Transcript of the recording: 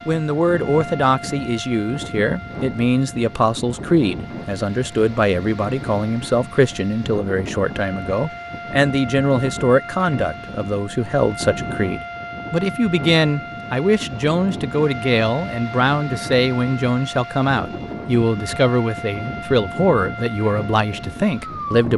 When the word orthodoxy is used here, it means the Apostles' Creed, as understood by everybody calling himself Christian until a very short time ago, and the general historic conduct of those who held such a creed. But if you begin, "I wish Jones to go to Gale and Brown to say when Jones shall come out," you will discover with a thrill of horror that you are obliged to think, lived